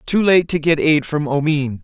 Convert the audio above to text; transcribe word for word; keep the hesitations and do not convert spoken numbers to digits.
Too late to get aid from Omin.